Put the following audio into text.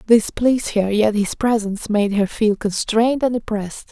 This pleased her, yet his presence made her feel constrained and depressed.